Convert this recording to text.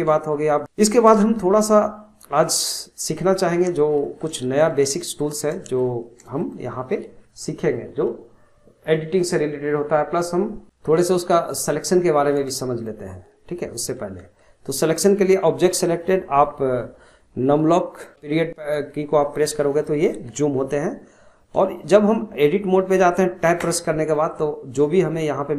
बात हो गई। आप इसके बाद हम थोड़ा सा आज सीखना चाहेंगे जो कुछ नया बेसिक्स टूल्स है जो हम यहाँ पे सीखेंगे, जो एडिटिंग से रिलेटेड होता है, प्लस हम थोड़े से उसका सिलेक्शन के बारे में भी समझ लेते हैं। ठीक है, उससे पहले तो सिलेक्शन के लिए ऑब्जेक्ट सेलेक्टेड, आप नमलॉक पीरियड की को आप प्रेस करोगे तो ये जूम होते हैं। और जब हम एडिट मोड पे जाते हैं टैब प्रेस करने के बाद, तो जो भी हमें यहाँ पे